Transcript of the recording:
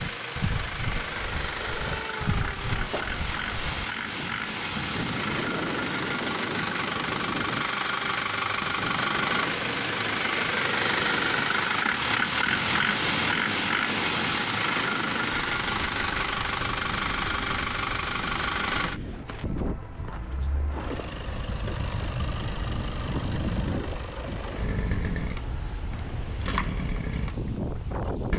(no speech)